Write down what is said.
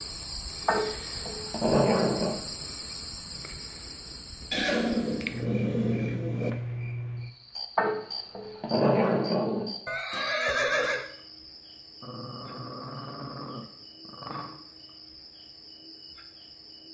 (no speech)